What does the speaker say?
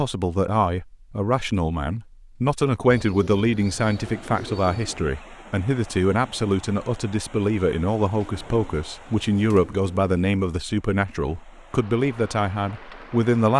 possible that I, a rational man, not unacquainted with the leading scientific facts of our history, and hitherto an absolute and utter disbeliever in all the hocus-pocus, which in Europe goes by the name of the supernatural, could believe that I had, within the last